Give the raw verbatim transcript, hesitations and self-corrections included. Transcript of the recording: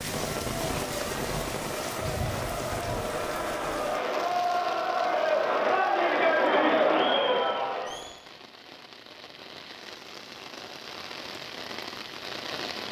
(no speech)